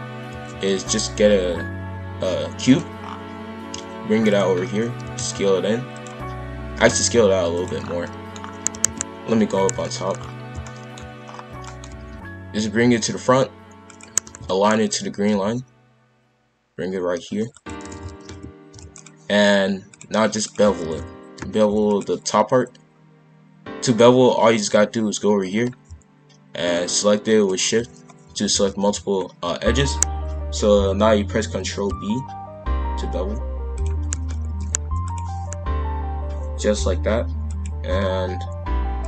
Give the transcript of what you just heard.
is just get a cube, bring it out over here, scale it in. Actually scale it out a little bit more. Let me go up on top. Just bring it to the front, align it to the green line, bring it right here, and now just bevel it. Bevel the top part. To bevel, all you just gotta do is go over here and select it with shift to select multiple edges. So now you press Ctrl B to bevel, just like that, and